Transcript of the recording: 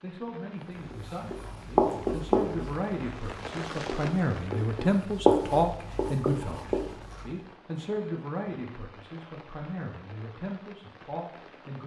They sold many things besides coffee and served a variety of purposes, but primarily they were temples of talk and good fellowship. And served a variety of purposes, but primarily they were temples of talk and good